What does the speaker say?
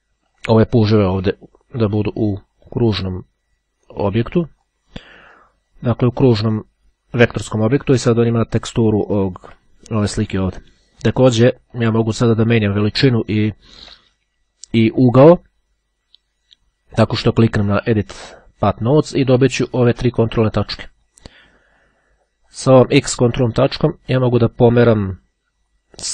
ove puževe ovdje da budu u kružnom objektu, dakle u kružnom vektorskom objektu i sad on ima teksturu ove slike ovdje. Također ja mogu sada da menjam veličinu i ugao tako što kliknem na Edit Path Nodes i dobit ću ove 3 kontrolne tačke. Sa ovom X kontrolnom tačkom ja mogu da pomeram